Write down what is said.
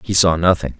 He saw nothing.